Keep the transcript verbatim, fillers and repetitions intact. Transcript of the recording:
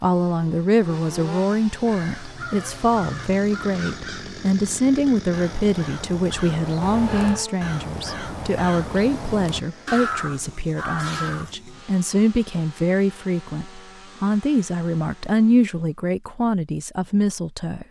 All along the river was a roaring torrent, its fall very great, and descending with a rapidity to which we had long been strangers. To our great pleasure, oak trees appeared on the ridge, and soon became very frequent. On these I remarked unusually great quantities of mistletoe.